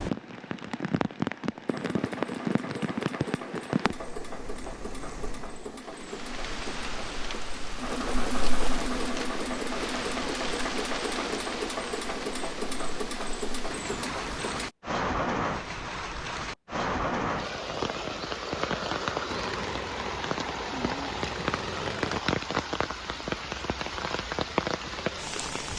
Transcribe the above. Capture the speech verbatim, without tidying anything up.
(no speech)